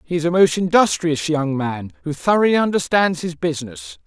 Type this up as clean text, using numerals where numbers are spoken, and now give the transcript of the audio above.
He's a most industrious young man who thoroughly understands his business.